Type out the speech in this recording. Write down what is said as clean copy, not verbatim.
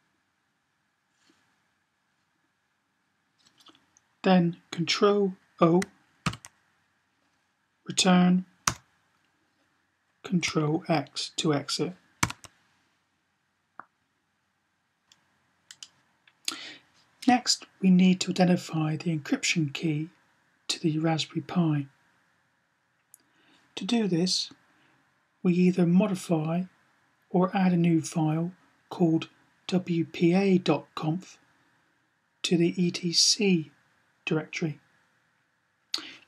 Then Control-O, return, Control-X to exit. Next, we need to identify the encryption key to the Raspberry Pi. To do this, we either modify or add a new file called wpa.conf to the etc directory.